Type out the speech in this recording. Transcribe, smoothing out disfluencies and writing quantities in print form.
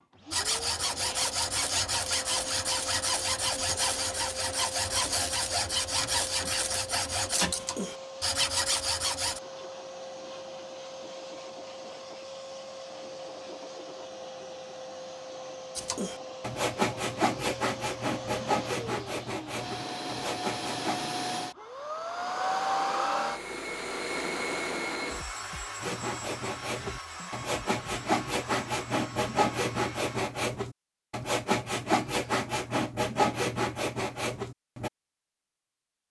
(no speech)